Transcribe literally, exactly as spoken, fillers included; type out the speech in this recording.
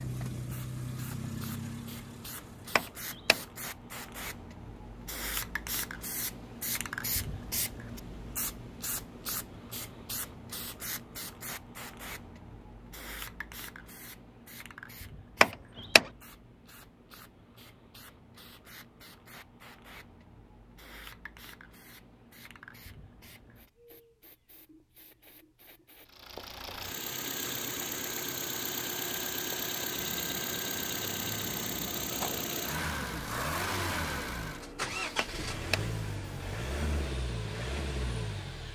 (no speech)